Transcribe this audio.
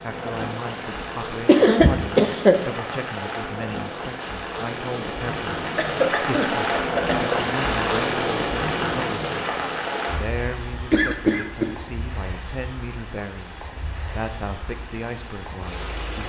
Packed the limelight with the population party, double-checking it with many inspections, I told the careful ditch-worker that the moon lay over the cul-de-sac. There we were separated from the sea by a 10-meter barrier. That's how thick the iceberg was.